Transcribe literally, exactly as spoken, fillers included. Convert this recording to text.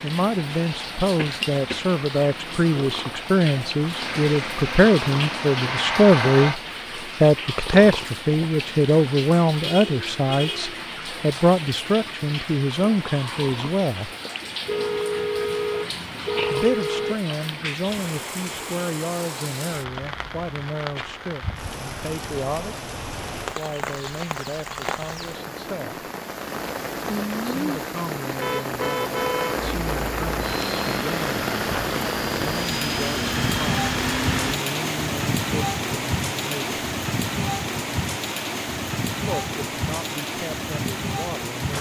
It might have been supposed that Servadac's previous experiences would have prepared him for the discovery that the catastrophe which had overwhelmed other sites had brought destruction to his own country as well. The bit of strand was only a few square yards in area, quite a narrow strip. Patriotic? Why, they named it after Congress itself. See the Commonwealth in the world. See the Congress and Of course, it could not be kept under the water.